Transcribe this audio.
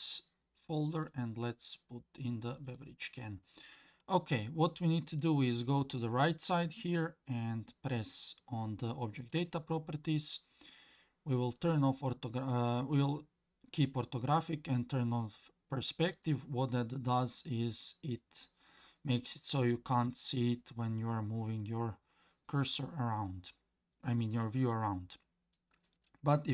this folder and let's put in the beverage can. Okay, what we need to do is go to the right side here and press on the object data properties. We will turn off we will keep orthographic and turn off perspective. What that does is it makes it so you can't see it when you are moving your cursor around, I mean your view around. But